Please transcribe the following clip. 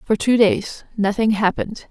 For 2 days, nothing happened.